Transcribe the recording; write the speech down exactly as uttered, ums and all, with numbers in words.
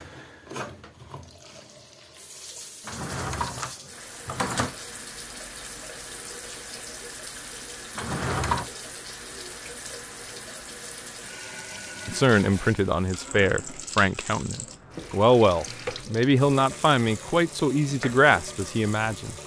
Concern imprinted on his fair, frank countenance. Well, well, maybe he'll not find me quite so easy to grasp as he imagined.